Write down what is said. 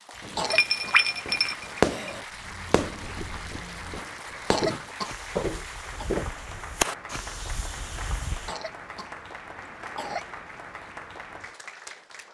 (no speech)